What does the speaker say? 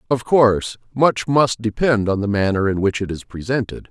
Of course, much must depend on the manner in which it is presented.